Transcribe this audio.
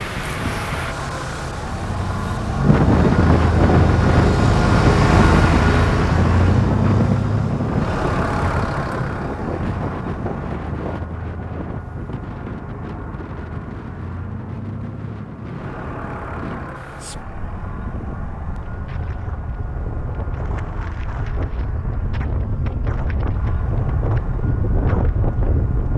(no speech)